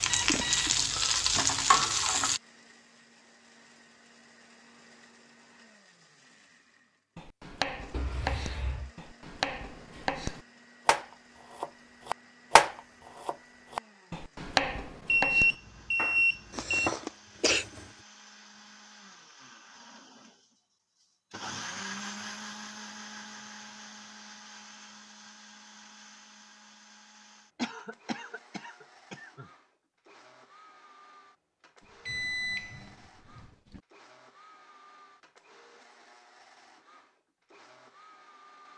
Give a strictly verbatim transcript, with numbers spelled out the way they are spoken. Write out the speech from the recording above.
(no speech)